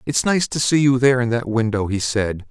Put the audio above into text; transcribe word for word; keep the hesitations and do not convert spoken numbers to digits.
"It's nice to see you there in that window," he said.